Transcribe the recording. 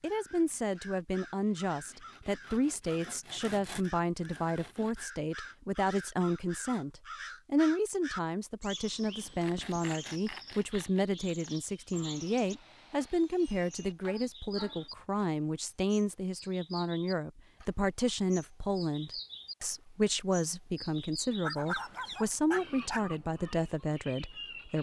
It has been said to have been unjust that 3 states should have combined to divide a 4th state without its own consent. And in recent times, the partition of the Spanish monarchy, which was meditated in 1698, has been compared to the greatest political crime which stains the history of modern Europe, the partition of Poland, which was become considerable, was somewhat retarded by the death of Edred.